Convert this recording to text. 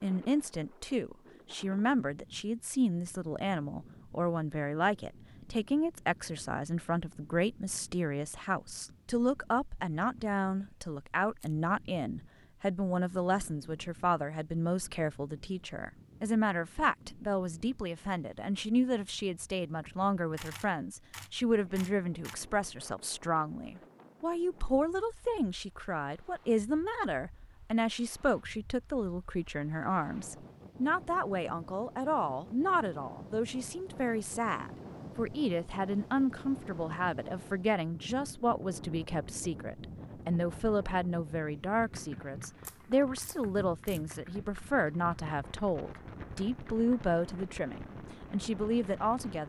In an instant, too, she remembered that she had seen this little animal, or one very like it, taking its exercise in front of the great mysterious house. To look up and not down, to look out and not in, had been one of the lessons which her father had been most careful to teach her. As a matter of fact, Belle was deeply offended, and she knew that if she had stayed much longer with her friends, she would have been driven to express herself strongly. "Why, you poor little thing," she cried. "What is the matter?" And as she spoke, she took the little creature in her arms. "Not that way, Uncle, at all, not at all," though she seemed very sad, for Edith had an uncomfortable habit of forgetting just what was to be kept secret. And though Philip had no very dark secrets, there were still little things that he preferred not to have told. Deep blue bow to the trimming, and she believed that altogether